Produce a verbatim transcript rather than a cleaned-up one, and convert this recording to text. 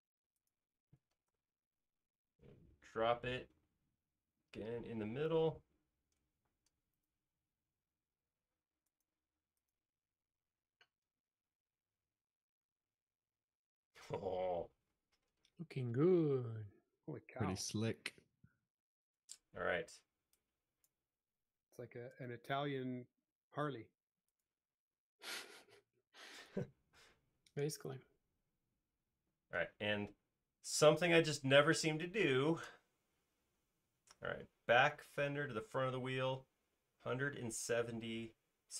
Drop it again in the middle. Oh, looking good. Holy cow. Pretty slick. All right. It's like a, an Italian Harley. Basically. All right. And something I just never seem to do. All right. Back fender to the front of the wheel. one hundred seventy